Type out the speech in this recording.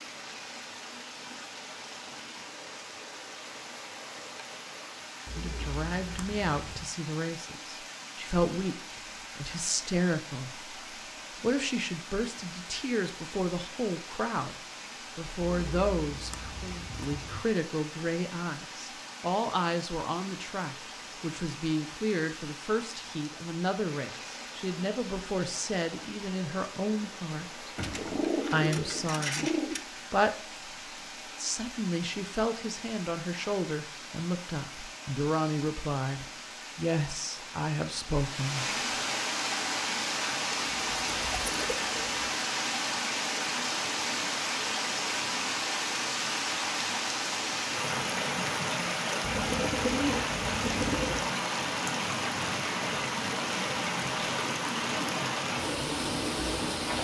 Would have dragged me out to see the races. She felt weak and hysterical. What if she should burst into tears before the whole crowd, before those coldly critical gray eyes? All eyes were on the track, which was being cleared for the first heat of another race. She had never before said, even in her own heart, "I am sorry." But suddenly she felt his hand on her shoulder and looked up. Durrani replied, "Yes, I have spoken."